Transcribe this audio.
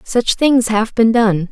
Such things have been done.